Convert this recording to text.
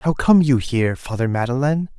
How come you here, Father Madeleine?